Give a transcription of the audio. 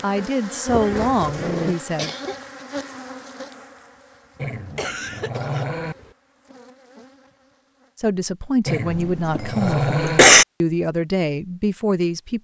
"I did so long," he said. "So disappointed when you would not come with me the other day before these people